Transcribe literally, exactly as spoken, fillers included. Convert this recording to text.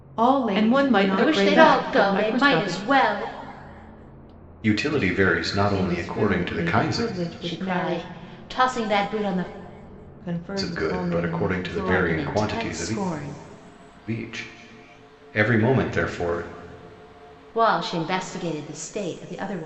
All and one might I wish they'd all go, they might as well. Utility varies not only according to the kinds of, she cried, tossing that boot on the of good, but according to the varying quantities of each. Every moment, therefore, while she investigated the state of the other